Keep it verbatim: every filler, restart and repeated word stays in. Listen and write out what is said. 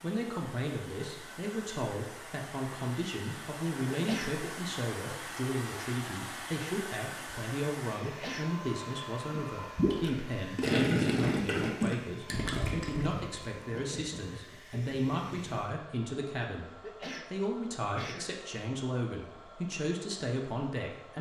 When they complained of this, they were told that on condition of their remaining perfectly sober during the treaty, they should have plenty of rum when the business was over. King Penn and his young Quakers, they did not expect their assistance, and they might retire into the cabin. They all retired except James Logan, who chose to stay upon deck and